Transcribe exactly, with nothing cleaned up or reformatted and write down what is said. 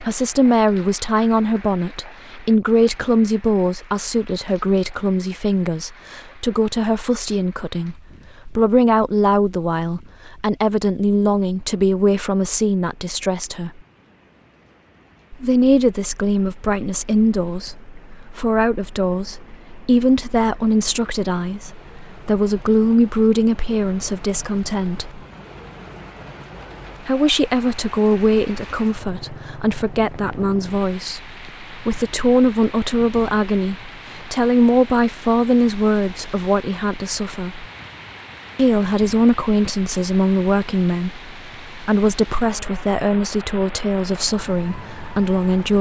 Her sister Mary was tying on her bonnet, in great clumsy bows as suited her great clumsy fingers, to go to her fustian cutting, blubbering out loud the while, and evidently longing to be away from a scene that distressed her. They needed this gleam of brightness indoors, for out of doors, even to their uninstructed eyes, there was a gloomy brooding appearance of discontent. How was she ever to go away into comfort and forget that man's voice, with the tone of unutterable agony, telling more by far than his words of what he had to suffer? Hale had his own acquaintances among the working men, and was depressed with their earnestly told tales of suffering and long endurance.